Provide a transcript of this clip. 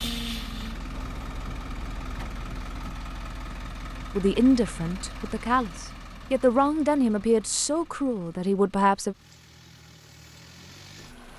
With the indifferent with the callous. Yet the wrong done him appeared so cruel that he would perhaps have...